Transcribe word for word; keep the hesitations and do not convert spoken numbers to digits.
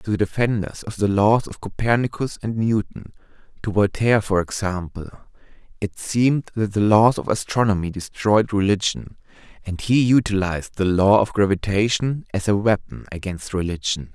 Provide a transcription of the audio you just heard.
to the defenders of the laws of Copernicus and Newton, to Voltaire for example, it seemed that the laws of astronomy destroyed religion, and he utilized the law of gravitation as a weapon against religion.